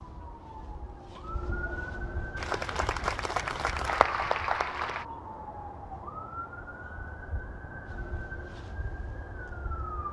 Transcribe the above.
(no speech)